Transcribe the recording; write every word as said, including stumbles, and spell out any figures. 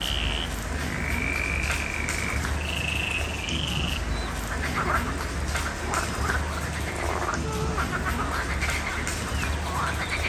(no speech)